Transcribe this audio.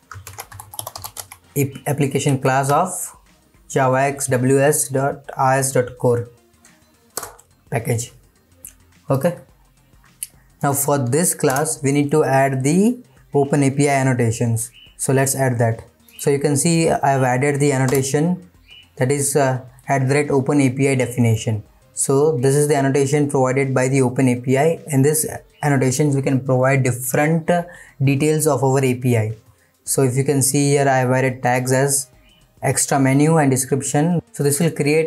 application class of javaxws.rs.core package. Okay, now for this class we need to add the OpenAPI annotations. So let's add that. So you can see I have added the annotation, that is @OpenAPI definition. So this is the annotation provided by the OpenAPI. In this annotations we can provide different details of our API. So if you can see here, I have added tags as extra menu and description. So this will create